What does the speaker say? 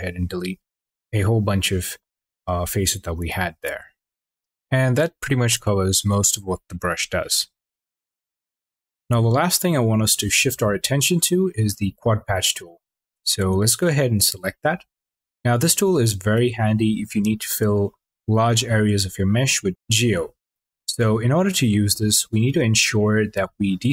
ahead and delete a whole bunch of faces that we had there. And that pretty much covers most of what the brush does. Now the last thing I want us to shift our attention to is the quad patch tool. So let's go ahead and select that. Now this tool is very handy if you need to fill large areas of your mesh with geo. So in order to use this, we need to ensure that we